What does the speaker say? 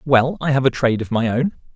Well, I have a trade of my own.